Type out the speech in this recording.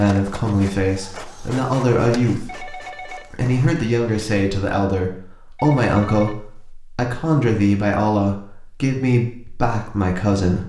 man of comely face, and the other a youth. And he heard the younger say to the elder, "O my uncle, I conjure thee by Allah, give me back my cousin."